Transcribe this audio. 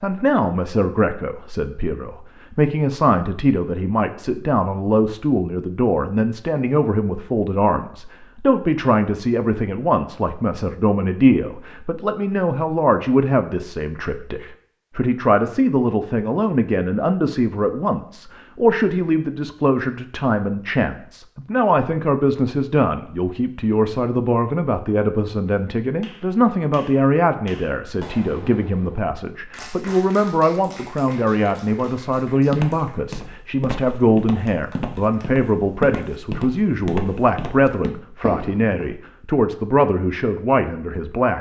"And now, Messer Greco," said Piero, making a sign to Tito that he might sit down on a low stool near the door, and then standing over him with folded arms, "don't be trying to see everything at once, like Messer Domeneddio, but let me know how large you would have this same triptych. Should he try to see the little thing alone again and undeceive her at once, or should he leave the disclosure to time and chance? Now I think our business is done. You'll keep to your side of the bargain about the Oedipus and Antigone?" "There's nothing about the Ariadne there," said Tito, giving him the passage. "But you will remember I want the crowned Ariadne by the side of the young Bacchus. She must have golden hair, of unfavourable prejudice which was usual in the black brethren (frati neri) towards the brother who showed white under his black.